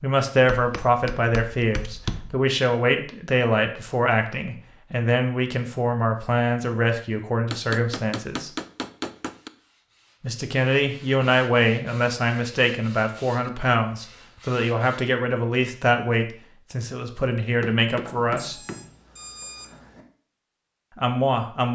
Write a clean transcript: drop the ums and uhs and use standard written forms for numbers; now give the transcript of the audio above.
We must therefore profit by their fears, but we shall await daylight before acting, and then we can form our plans of rescue according to circumstances. Mr. Kennedy, you and I weigh, unless I am mistaken, about 400 pounds, so that you'll have to get rid of at least that weight, since it was put in here to make up for us. À moi.